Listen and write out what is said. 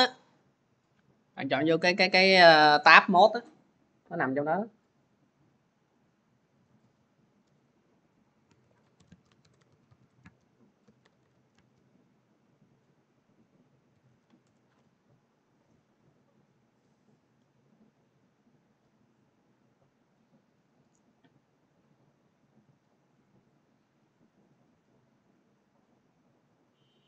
Bạn chọn vô cái tab mode á, nó nằm trong đó.